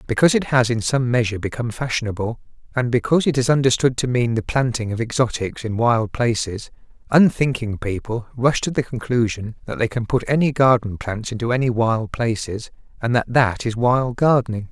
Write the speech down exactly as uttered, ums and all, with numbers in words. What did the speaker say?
because it has in some measure become fashionable, and because it is understood to mean the planting of exotics in wild places, unthinking people rush to the conclusion that they can put any garden plants into any wild places, and that that is wild gardening.